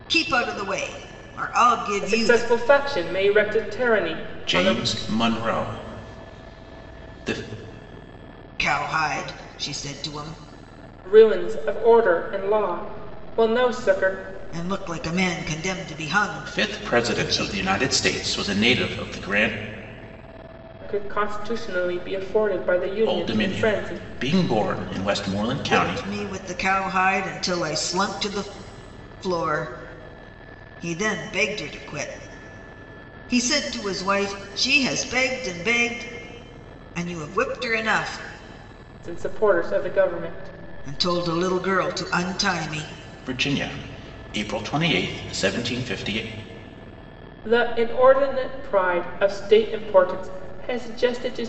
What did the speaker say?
Keep out of the way, or I'll give you... A successful faction may erect a tyranny... James Monroe. The... Cowhide, she said to him. Ruins of order and law. Well, no, sucker. And looked like a man condemned to be hung. The 5th President of the United States was a native of the Grand... could constitutionally be afforded by the Union Old Dominion, friends. Being born in Westmoreland County... Whipped me with the cowhide until I slunk to the floor. He then begged her to quit. He said to his wife, "She has begged and begged, and you have whipped her enough." And supporters of the government. And told a little girl to untie me. Virginia, April 28, 1758. The inordinate pride of state importance has suggested to